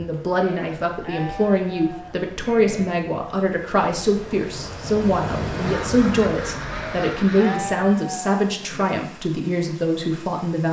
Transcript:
The bloody knife up at the imploring youth, the victorious Magua uttered a cry so fierce, so wild, and yet so joyous, that it conveyed the sounds of savage triumph to the ears of those who fought in the valley.